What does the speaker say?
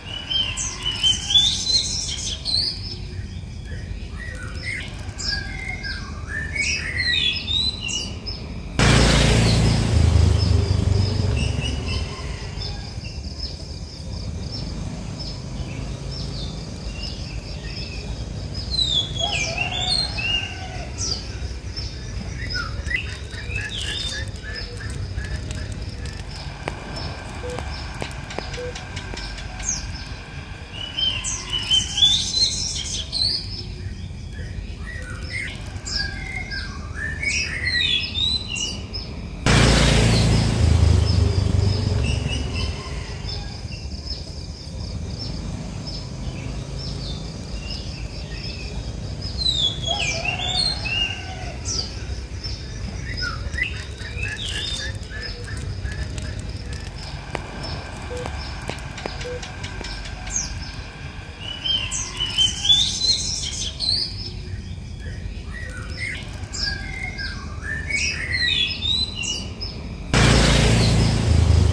(no speech)